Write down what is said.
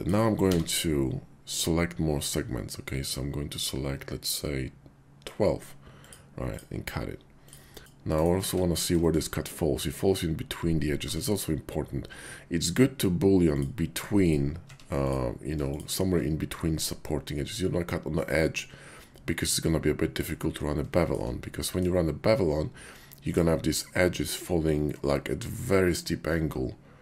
Now I'm going to select more segments. Okay, so I'm going to select, let's say 12, right, and cut it. Now I also want to see where this cut falls. It falls in between the edges. It's also important. It's good to boolean between, you know, somewhere in between supporting edges. You don't cut on the edge because it's going to be a bit difficult to run a bevel on, because when you run a bevel on, you're going to have these edges falling like at a very steep angle